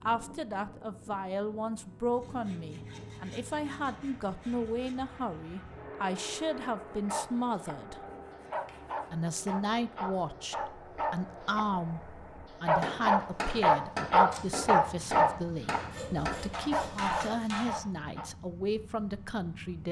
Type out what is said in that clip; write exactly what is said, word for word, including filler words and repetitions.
After that, a vial once broke on me, and if I hadn't gotten away in a hurry, I should have been smothered. And as the knight watched, an arm and a hand appeared above the surface of the lake. Now, to keep Arthur and his knights away from the country,